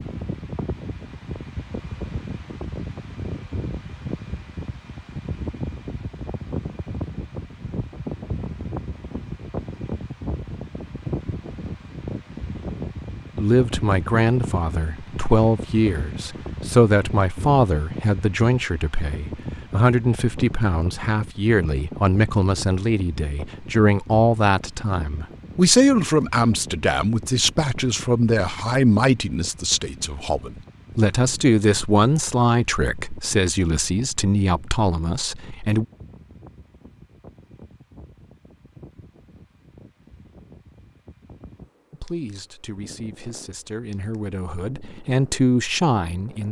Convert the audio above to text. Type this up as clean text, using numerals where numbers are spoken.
Lived my grandfather 12 years, so that my father had the jointure to pay, £150 half yearly on Michaelmas and Lady Day during all that time. We sailed from Amsterdam with dispatches from their high mightiness the states of Holland. Let us do this one sly trick, says Ulysses to Neoptolemus, and pleased to receive his sister in her widowhood and to shine in